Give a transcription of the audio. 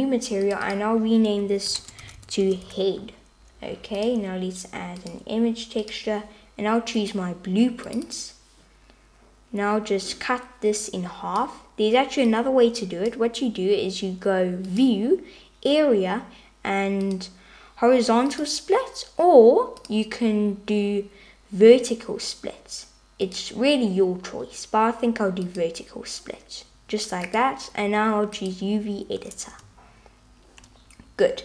material, and I'll rename this to head. Okay, now let's add an image texture, and I'll choose my blueprints. Now just cut this in half. There's actually another way to do it. What you do is you go view, area, and horizontal splits, or you can do vertical splits. It's really your choice, but I think I'll do vertical splits, just like that. And now I'll choose UV editor. Good.